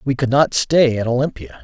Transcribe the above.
We could not stay at Olympia.